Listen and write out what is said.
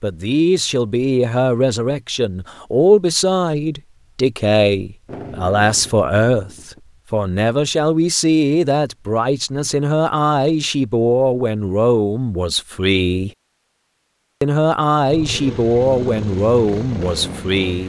but these shall be her resurrection, all beside decay. Alas for earth, for never shall we see that brightness in her eye she bore when Rome was free. In her eye she bore when Rome was free.